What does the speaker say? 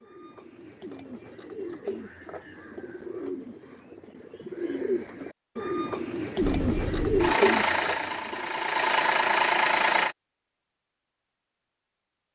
(no speech)